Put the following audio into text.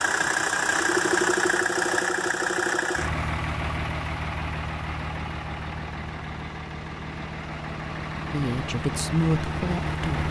The edge of its smooth flat